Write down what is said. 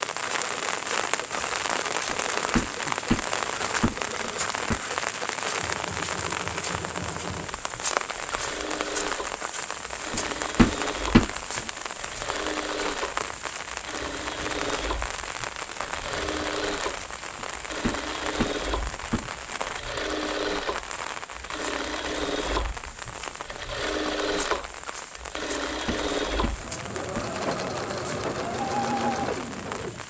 (no speech)